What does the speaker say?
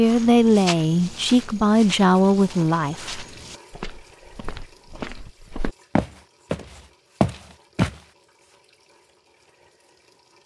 Here they lay, cheek by jowl with life.